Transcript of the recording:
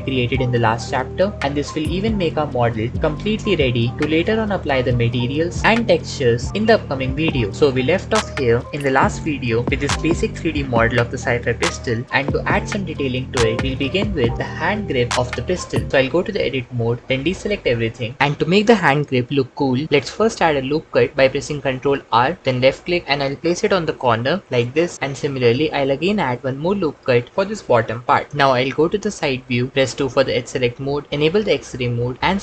created in the last chapter, and this will even make our model completely ready to later on apply the materials and textures in the upcoming video. So we left off here in the last video with this basic 3D model of the sci-fi pistol, and to add some detailing to it, we'll begin with the hand grip of the pistol. So I'll go to the edit mode, then deselect everything, and to make the hand grip look cool, let's first add a loop cut by pressing Ctrl R, then left click, and I'll place it on the corner like this, and similarly I'll again add one more loop cut for this bottom part. Now I'll go to the side view, press 2 for the edge select mode, enable the X-ray mode, and